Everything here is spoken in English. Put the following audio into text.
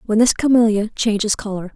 When this camellia changes color,